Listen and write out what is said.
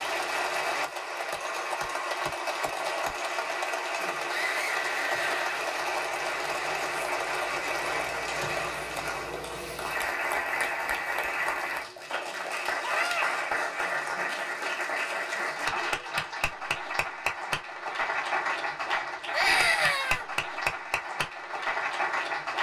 (no speech)